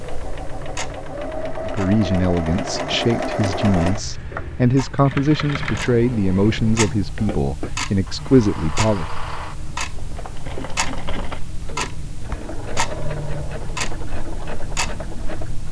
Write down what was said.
Parisian elegance shaped his genius, and his compositions portrayed the emotions of his people in exquisitely polished.